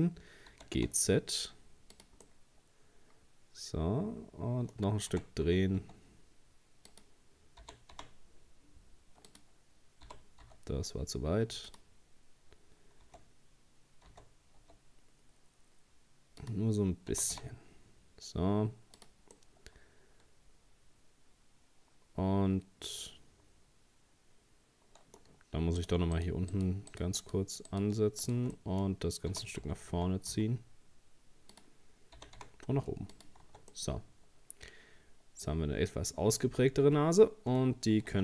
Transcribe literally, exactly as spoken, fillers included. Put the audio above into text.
G Z. So, und noch ein Stück drehen. Das war zu weit. Nur so ein bisschen. So. Und dann muss ich doch nochmal hier unten ganz kurz ansetzen und das ganze Stück nach vorne ziehen. Und nach oben. So. Jetzt haben wir eine etwas ausgeprägtere Nase und die können